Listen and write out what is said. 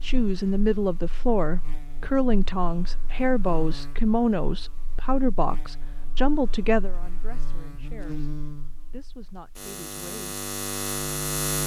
shoes in the middle of the floor, curling tongs, hair bows, kimonos, powder box, jumbled together on dresser and chairs. This was not Katie's way.